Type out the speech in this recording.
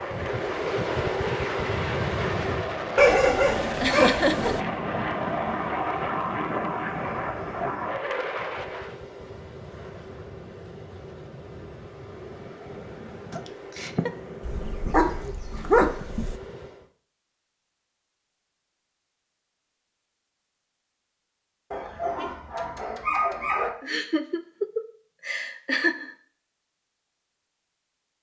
(no speech)